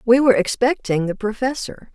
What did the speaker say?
We were expecting the professor.